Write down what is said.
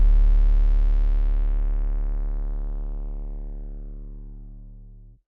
(no speech)